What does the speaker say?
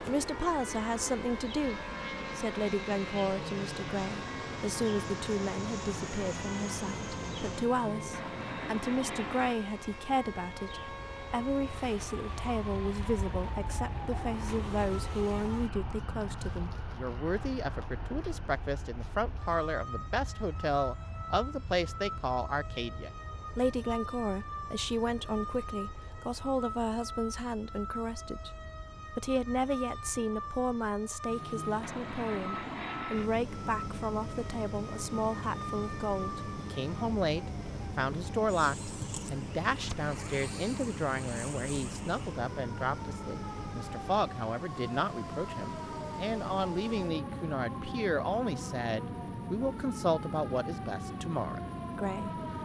"Mr. Palliser has something to do," said Lady Glencora to Mr. Grey, as soon as the two men had disappeared from her sight. But to Alice, and to Mr. Grey had he cared about it, every face at the table was visible except the faces of those who were immediately close to them. "You're worthy of a gratuitous breakfast in the front parlour of the best hotel of the place they call Arcadia." Lady Glencora, as she went on quickly, got hold of her husband's hand and caressed it. But he had never yet seen a poor man stake his last Napoleon and rake back from off the table a small hatful of gold. Came home late, found his door locked, and dashed downstairs into the drawing room where he snuggled up and dropped asleep. Mr. Fogg, however, did not reproach him, and on leaving the Cunard pier only said, "We will consult about what is best tomorrow." Grey,